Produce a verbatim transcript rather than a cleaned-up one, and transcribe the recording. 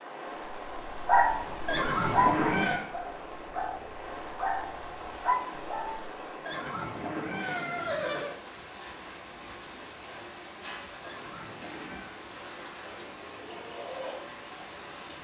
(no speech)